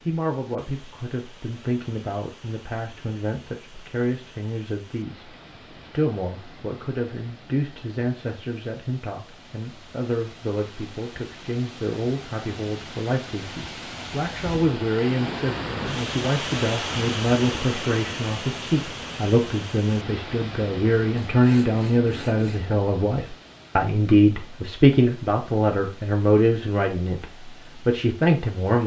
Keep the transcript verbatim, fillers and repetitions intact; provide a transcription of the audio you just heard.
He marveled what people could have been thinking about in the past to invent such precarious changes as these; still more, what could have induced his ancestors at Hintock and other village people to exchange their old copyholds for life breeches. Blackshaw was weary and stiff, but as he wiped the dust made mud with perspiration off his cheeks, I looked at them as they stood there weary and turning down the other side of the hill of life. I, indeed, was speaking about the letter and her motives in writing it, but she thanked him warmly